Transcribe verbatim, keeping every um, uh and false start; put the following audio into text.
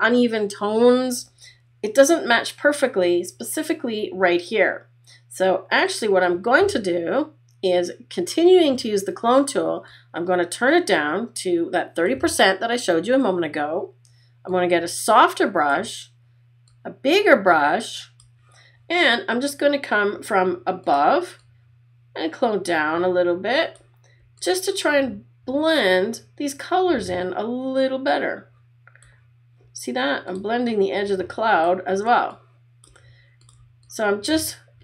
uneven tones. It doesn't match perfectly, specifically right here. So actually what I'm going to do is, continuing to use the clone tool, I'm going to turn it down to that thirty percent that I showed you a moment ago. I'm going to get a softer brush, a bigger brush, and I'm just going to come from above and clone down a little bit just to try and blend these colors in a little better. See that? I'm blending the edge of the cloud as well. So I'm just